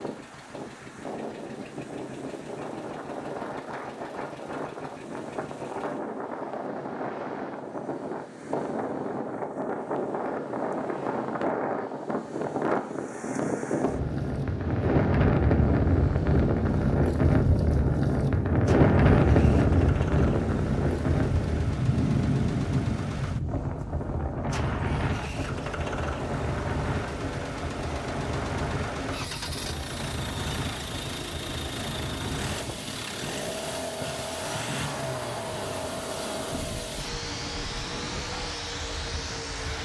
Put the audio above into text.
(no speech)